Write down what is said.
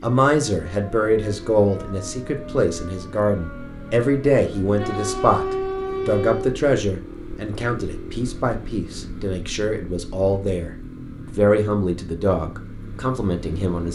A miser had buried his gold in a secret place in his garden. Every day he went to the spot, dug up the treasure, and counted it piece by piece to make sure it was all there. Very humbly to the dog, complimenting him on his